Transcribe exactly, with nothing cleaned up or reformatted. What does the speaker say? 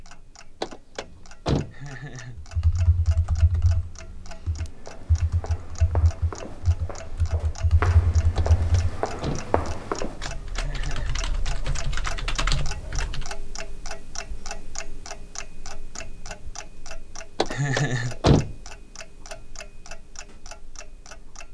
(no speech)